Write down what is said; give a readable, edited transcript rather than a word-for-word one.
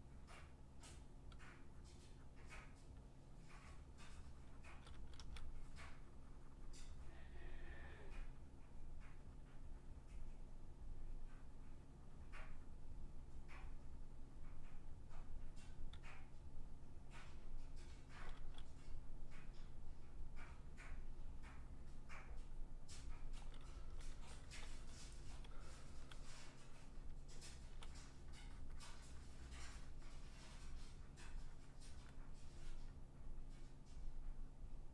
(no speech)